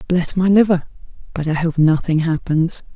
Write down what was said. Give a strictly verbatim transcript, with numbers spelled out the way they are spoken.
Bless my liver, but I hope nothing happens.